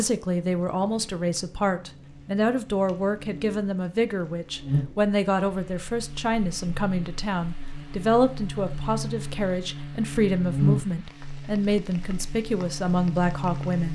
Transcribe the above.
Physically, they were almost a race apart, and out-of-door work had given them a vigor which, when they got over their first shyness on coming to town, developed into a positive carriage and freedom of movement, and made them conspicuous among Black Hawk women.